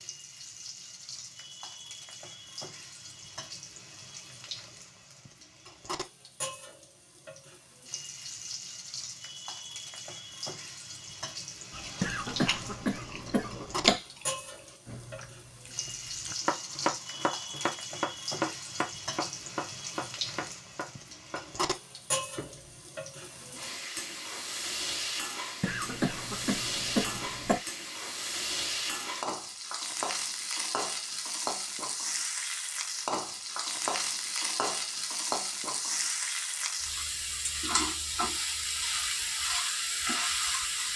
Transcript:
(no speech)